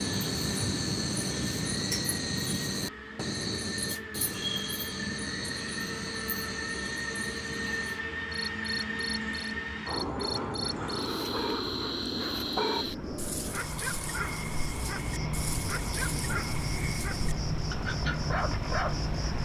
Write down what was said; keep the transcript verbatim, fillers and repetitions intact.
(no speech)